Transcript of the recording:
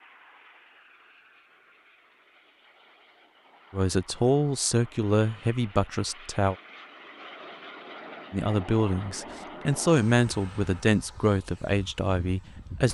rose a tall, circular, heavy buttressed tower in the other buildings, and so mantled with a dense growth of aged ivy as